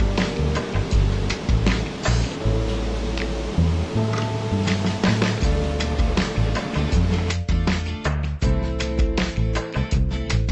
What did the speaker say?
(no speech)